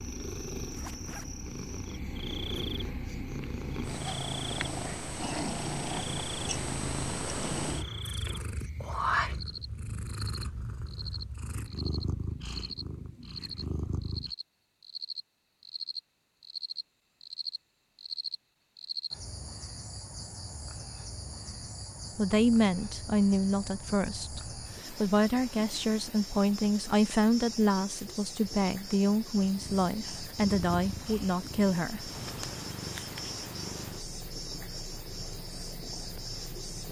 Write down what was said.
What they meant I knew not at first, but by their gestures and pointings I found at last it was to beg the young queen's life, and that I would not kill her.